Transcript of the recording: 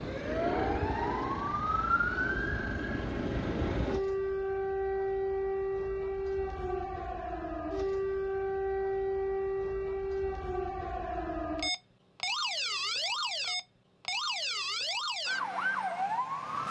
(no speech)